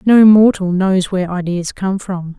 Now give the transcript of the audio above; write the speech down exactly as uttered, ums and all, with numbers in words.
No mortal knows where ideas come from.